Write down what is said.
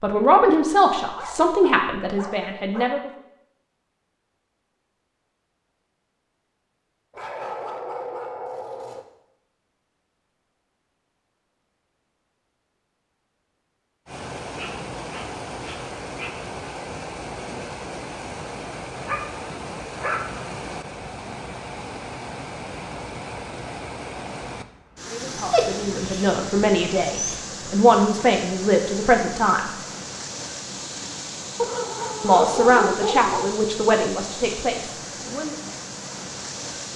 But when Robin himself shot, something happened that his band had never before. That England had known for many a day, and one whose fame has lived to the present time. Laws surrounded the chapel in which the wedding was to take place.